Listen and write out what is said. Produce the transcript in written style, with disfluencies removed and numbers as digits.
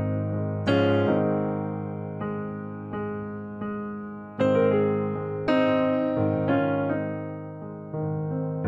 (no speech)